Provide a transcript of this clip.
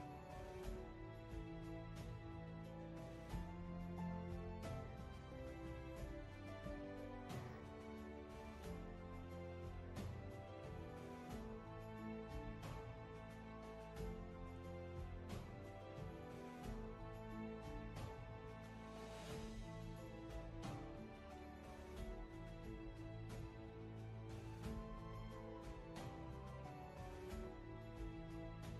(no speech)